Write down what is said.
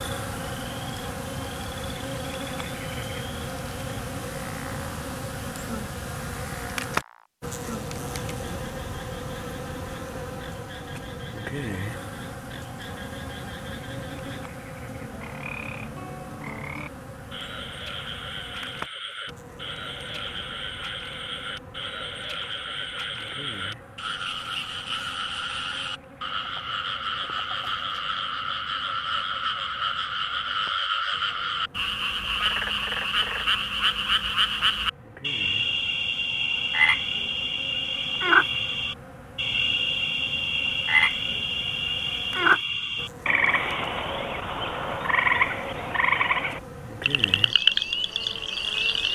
Okay.